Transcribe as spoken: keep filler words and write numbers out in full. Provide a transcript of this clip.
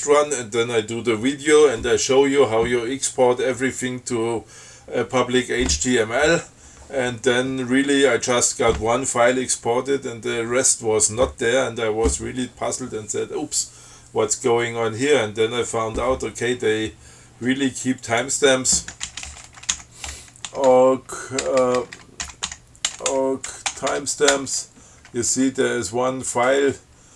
run, and then I do the video and I show you how you export everything to a public H T M L. And then really I just got one file exported and the rest was not there, and I was really puzzled and said, oops, what's going on here? And then I found out, okay, they really keep timestamps. Org, uh, org timestamps. You see there is one file